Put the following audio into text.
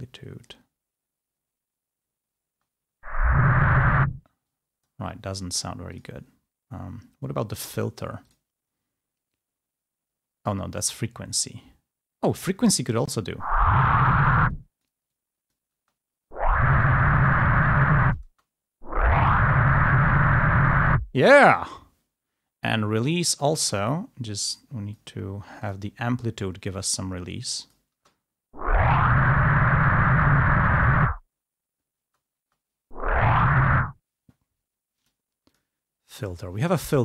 amplitude. Right, doesn't sound very good. What about the filter? Oh no, that's frequency. Oh, frequency could also do. Yeah! And release also, just we need to have the amplitude give us some release. Filter. We have a filter.